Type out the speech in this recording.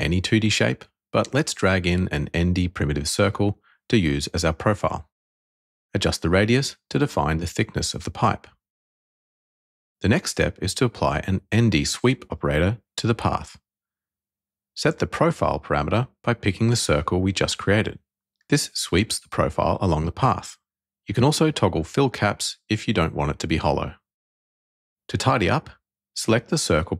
any 2D shape, but let's drag in an ND primitive circle to use as our profile. Adjust the radius to define the thickness of the pipe. The next step is to apply an ND sweep operator to the path. Set the profile parameter by picking the circle we just created. This sweeps the profile along the path. You can also toggle fill caps if you don't want it to be hollow. To tidy up, select the circle